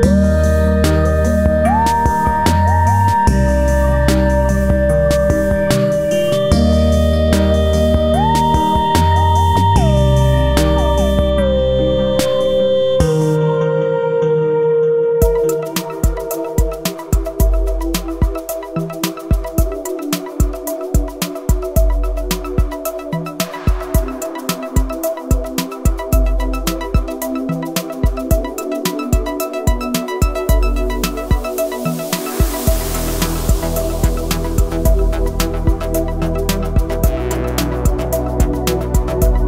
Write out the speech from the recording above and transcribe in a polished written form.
(no speech)